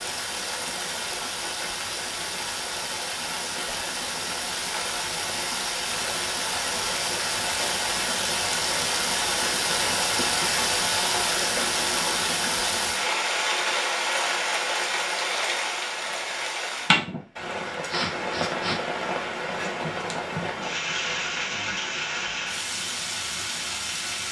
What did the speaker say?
(no speech)